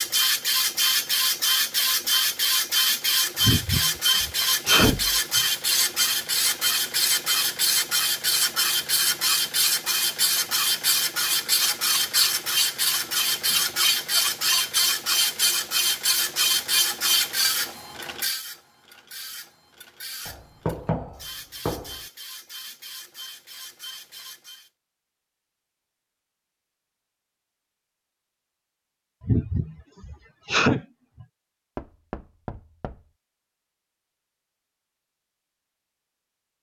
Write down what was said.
(no speech)